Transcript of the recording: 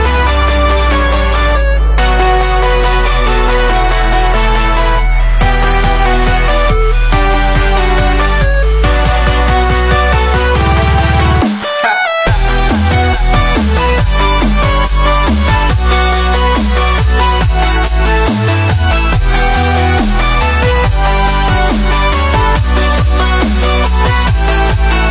(no speech)